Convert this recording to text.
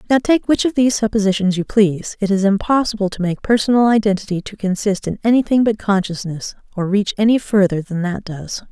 Now take which of these suppositions you please. It is impossible to make personal identity to consist in anything but consciousness, or reach any further than that does.